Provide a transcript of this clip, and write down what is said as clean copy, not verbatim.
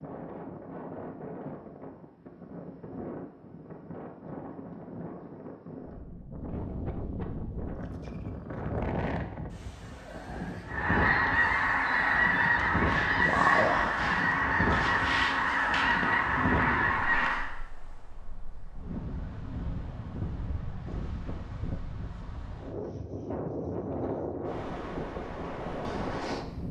(no speech)